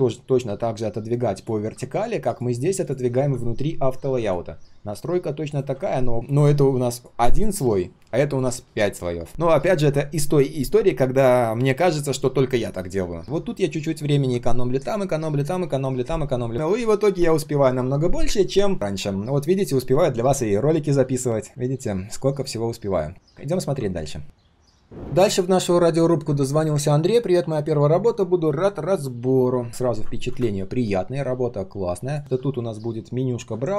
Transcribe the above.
тоже точно так же отодвигать по вертикали, как мы здесь отодвигаем внутри автолейаута. Настройка точно такая, но это у нас один слой, а это у нас 5 слоев. Но опять же, это из той истории, когда мне кажется, что только я так делаю. Вот тут я чуть-чуть времени экономлю там. Ну и в итоге я успеваю намного больше, чем раньше. Вот видите, успеваю для вас и ролики записывать. Видите, сколько всего успеваю. Идем смотреть дальше. Дальше в нашу радиорубку дозвонился Андрей. Привет, моя первая работа, буду рад разбору. Сразу впечатление, приятная работа, классная. Тут у нас будет менюшка браузера.